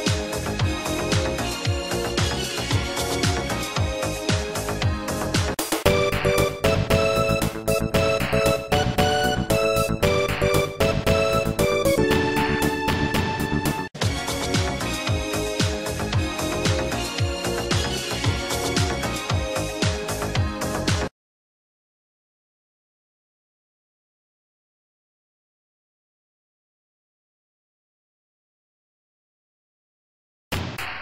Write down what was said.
(no speech)